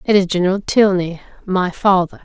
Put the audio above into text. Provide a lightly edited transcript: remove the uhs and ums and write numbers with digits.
It is General Tilney, my father.